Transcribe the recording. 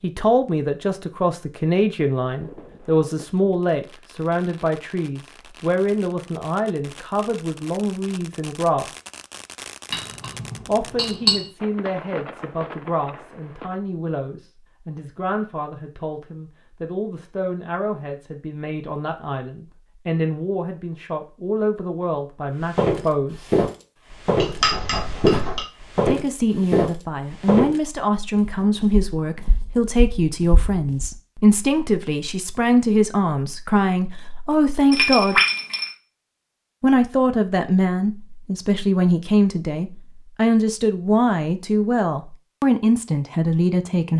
He told me that just across the Canadian line there was a small lake surrounded by trees, wherein there was an island covered with long reeds and grass. Often he had seen their heads above the grass and tiny willows, and his grandfather had told him that all the stone arrowheads had been made on that island, and in war had been shot all over the world by magic bows. Take a seat near the fire, and when Mr. Ostrom comes from his work, he'll take you to your friends. Instinctively, she sprang to his arms, crying, "Oh, thank God!" When I thought of that man, especially when he came today, I understood why too well. For an instant had Alida taken